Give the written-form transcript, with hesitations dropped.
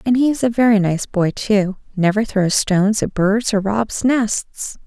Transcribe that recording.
And he is a very nice boy too, never throws stones at birds or robs nests.